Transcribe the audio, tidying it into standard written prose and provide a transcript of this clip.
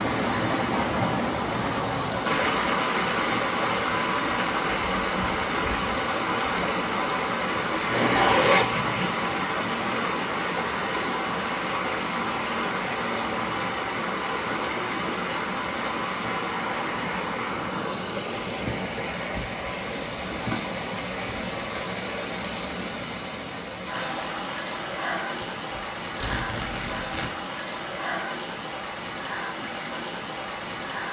(no speech)